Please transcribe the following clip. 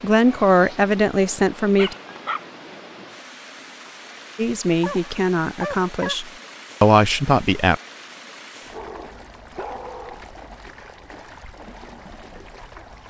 Glencore evidently sent for me to please me he cannot accomplish. Oh, I should not be apt.